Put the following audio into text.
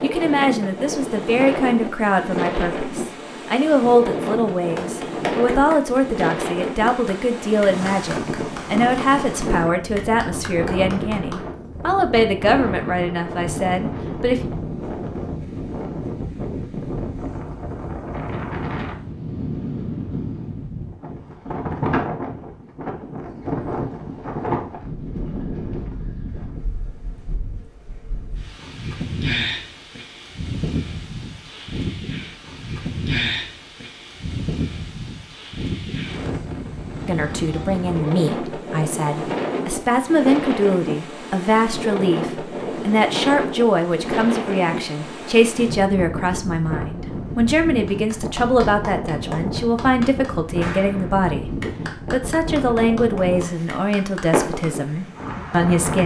You can imagine that this was the very kind of crowd for my purpose. I knew of old its little ways, but with all its orthodoxy it dabbled a good deal in magic, and owed half its power to its atmosphere of the uncanny. I'll obey the government right enough, I said, but if... or two to bring in the meat, I said. A spasm of incredulity, a vast relief, and that sharp joy which comes of reaction chased each other across my mind. When Germany begins to trouble about that Dutchman, she will find difficulty in getting the body. But such are the languid ways of an Oriental despotism among his skin.